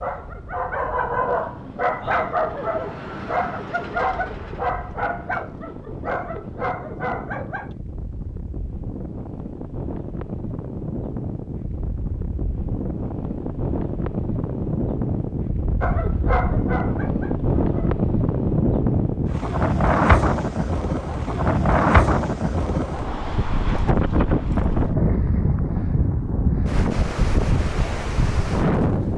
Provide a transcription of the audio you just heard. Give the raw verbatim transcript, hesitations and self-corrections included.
(no speech)